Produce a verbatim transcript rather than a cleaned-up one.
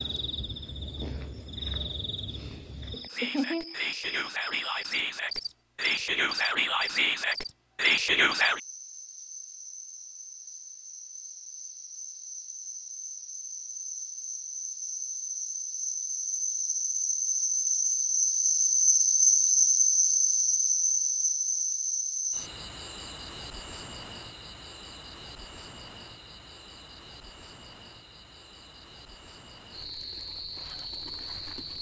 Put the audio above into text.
(no speech)